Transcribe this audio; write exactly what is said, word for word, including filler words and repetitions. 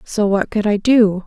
So what could I do?